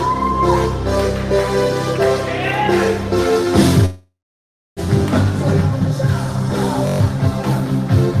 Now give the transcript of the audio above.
(no speech)